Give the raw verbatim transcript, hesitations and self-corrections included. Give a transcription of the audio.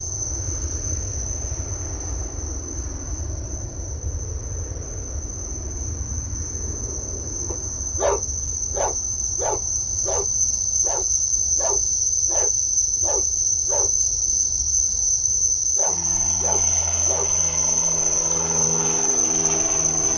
(no speech)